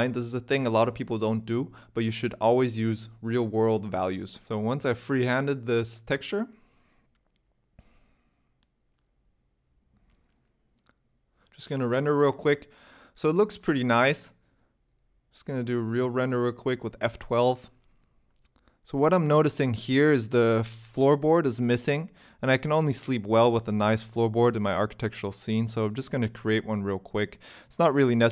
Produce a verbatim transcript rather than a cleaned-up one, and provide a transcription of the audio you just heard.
This is a thing a lot of people don't do, but you should always use real world values. So once I've freehanded this texture, just gonna render real quick. So it looks pretty nice. Just gonna do a real render real quick with F twelve. So what I'm noticing here is the floorboard is missing, and I can only sleep well with a nice floorboard in my architectural scene. So I'm just gonna create one real quick. It's not really necessary.